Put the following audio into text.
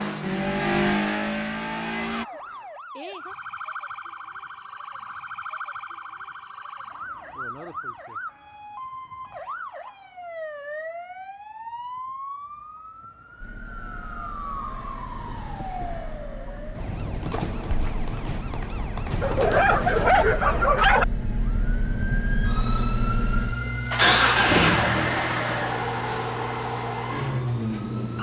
Oh, another place here.